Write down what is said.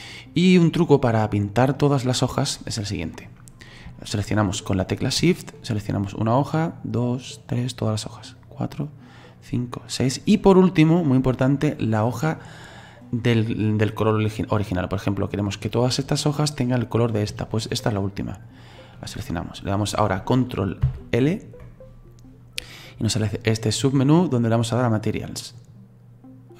Y un truco para pintar todas las hojas es el siguiente. Seleccionamos con la tecla Shift, seleccionamos una hoja, 2, 3, todas las hojas, 4, 5, 6 y por último, muy importante, la hoja del color original. Por ejemplo, queremos que todas estas hojas tengan el color de esta, pues esta es la última. La seleccionamos, le damos ahora Control L y nos sale este submenú donde le vamos a dar a Materials.